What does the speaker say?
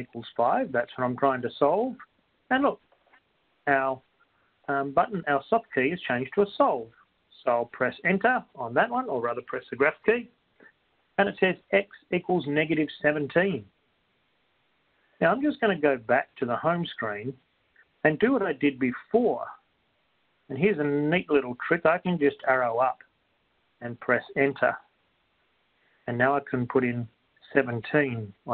equals 5. That's what I'm trying to solve. And look, our button, our soft key is changed to a solve. So I'll press enter on that one, or rather press the graph key, and it says x equals -17. Now I'm just going to go back to the home screen and do what I did before. And here's a neat little trick. I can just arrow up and press enter. And now I can put in 17